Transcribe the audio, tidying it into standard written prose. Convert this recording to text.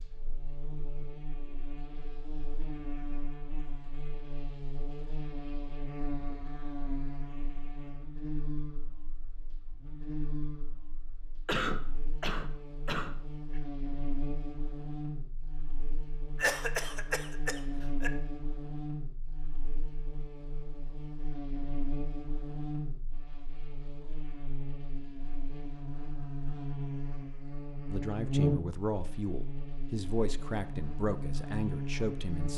The drive chamber with raw fuel. His voice cracked and broke as anger choked him inside.